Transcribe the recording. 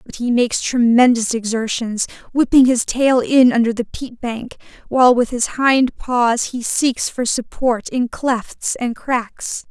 but he makes tremendous exertions, whipping his tail in under the peat bank, while with his hind paws he seeks for support in clefts and cracks.